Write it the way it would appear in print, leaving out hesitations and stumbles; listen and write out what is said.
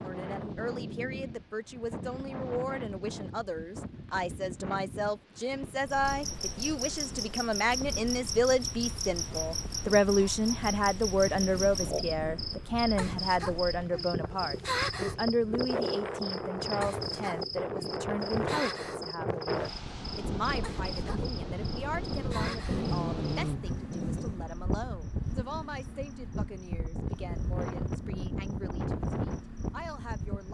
At an early period that virtue was its only reward and a wish in others. I says to myself, Jim, says I, if you wishes to become a magnate in this village, be sinful. The revolution had the word under Robespierre. The cannon had the word under Bonaparte. It was under Louis XVIII and Charles X that it was the turn of intelligence to have the word. It's my private opinion that if we are to get along with them at all, the best thing to do is to let them alone. Of all my sainted buccaneers, began Morgan, springing angrily to his feet, I'll have your